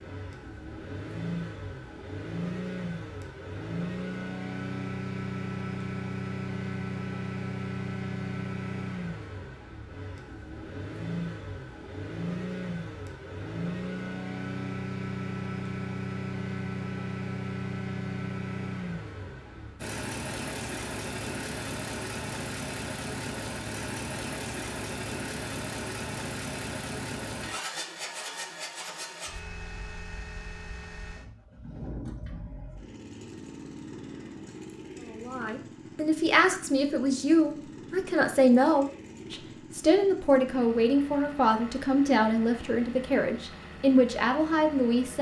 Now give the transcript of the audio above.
And if he asks me if it was you, I cannot say no. She stood in the portico waiting for her father to come down and lift her into the carriage, in which Adelheid, Louisa,